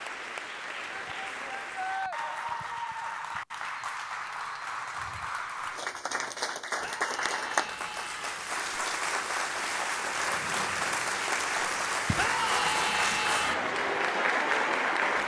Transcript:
(no speech)